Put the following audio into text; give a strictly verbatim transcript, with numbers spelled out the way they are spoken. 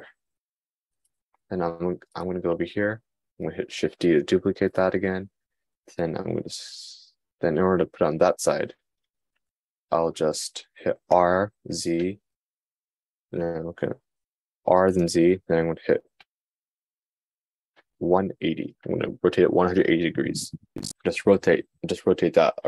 Then I'm, I'm going to go over here. I'm going to hit Shift D to duplicate that again. Then I'm going to, then in order to put on that side, I'll just hit R, Z, and then okay, R, then Z, then I'm going to hit one eighty. I'm going to rotate it one hundred eighty degrees. Just rotate, just rotate that